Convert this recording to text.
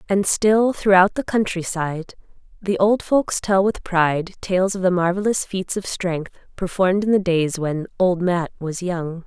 And still, throughout the countryside, the old folks tell with pride tales of the marvelous feats of strength performed in the days when Old Matt was young.